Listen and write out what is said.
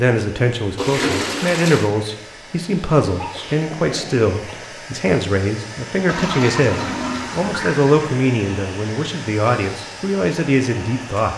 Then his attention was closer, and at intervals, he seemed puzzled, standing quite still, his hands raised, a finger touching his head, almost as a low comedian does when he wishes the audience to realize that he is in deep thought.